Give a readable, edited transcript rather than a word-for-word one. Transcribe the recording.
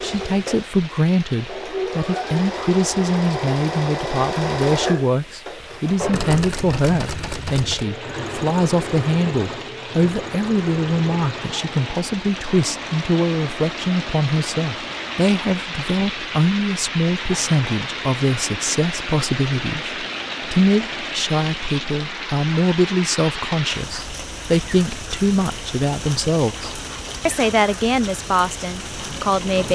She takes it for granted that if any criticism is made in the department where she works, it is intended for her, and she flies off the handle over every little remark that she can possibly twist into a reflection upon herself. They have developed only a small percentage of their success possibilities. To me, shy people are morbidly self-conscious. They think too much about themselves. Say that again, Miss Boston, called May